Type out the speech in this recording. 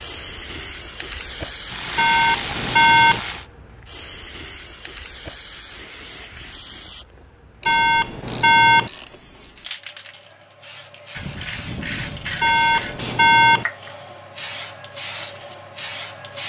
(no speech)